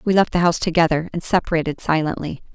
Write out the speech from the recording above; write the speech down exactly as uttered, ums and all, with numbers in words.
We left the house together and separated silently.